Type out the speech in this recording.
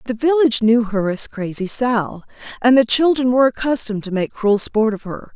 The village knew her as Crazy Sal, and the children were accustomed to make cruel sport of her.